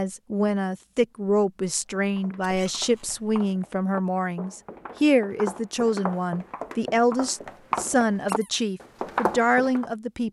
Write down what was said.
as when a thick rope is strained by a ship swinging from her moorings. Here is the chosen one, the eldest son of the chief, the darling of the people.